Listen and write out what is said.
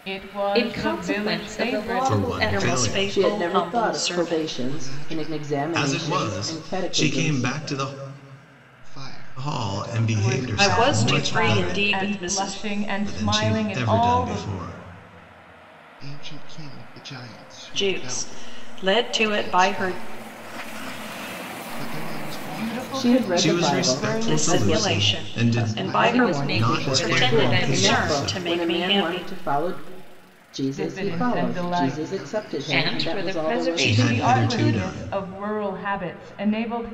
In consequence of the law and she had never thought of probations in an examination. As it was, she came back to the hall and behaved herself. I was too free indeed with Mrs. blushing and smiling and all before. Ancient king of the giants. Jukes, led to it by her. She was respectful to Lucy, and by her pretended concern to make me happy. Jesus, he followed. Jesus accepted him, and for the preservation of world habits, enabled